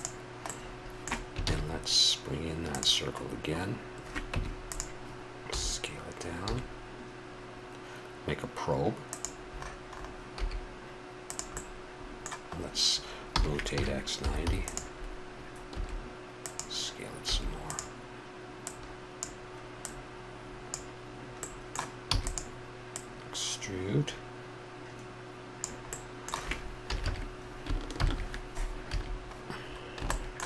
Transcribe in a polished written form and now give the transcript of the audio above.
And let's bring in that circle again. Scale it down. Make a probe. Let's rotate X 90. Scale it some more. Extrude.